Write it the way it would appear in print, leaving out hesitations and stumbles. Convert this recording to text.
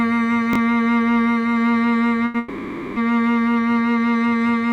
(no speech)